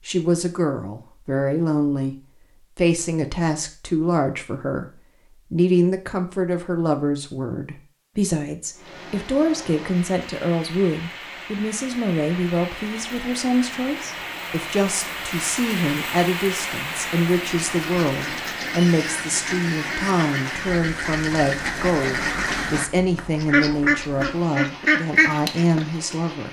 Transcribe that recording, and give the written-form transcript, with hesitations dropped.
She was a girl, very lonely, facing a task too large for her, needing the comfort of her lover's word. Besides, if Doris gave consent to Earl's wooing, would Mrs. Moray be well pleased with her son's choice? If just to see him at a distance enriches the world and makes the stream of time turn from lead to gold is anything in the nature of love, then I am his lover.